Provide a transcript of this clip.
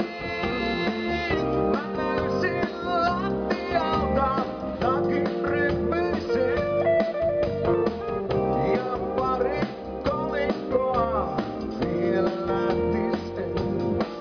(no speech)